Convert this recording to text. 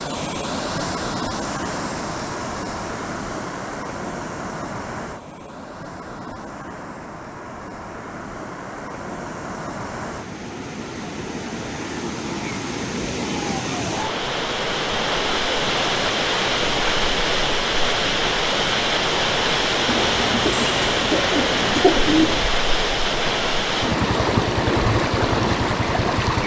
(no speech)